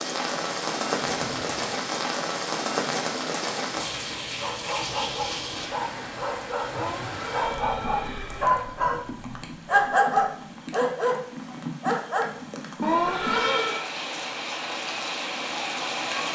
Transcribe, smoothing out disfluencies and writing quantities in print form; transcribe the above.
(no speech)